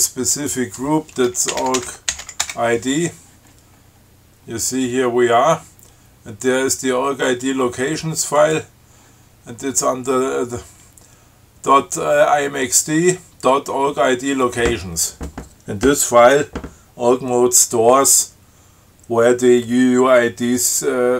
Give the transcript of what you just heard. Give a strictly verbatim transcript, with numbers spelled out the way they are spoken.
specific group, that's org I D. You see here we are, and there is the org I D locations file, and it's under the dot imxd dot org I D locations. And this file org mode stores where the U U I Ds uh,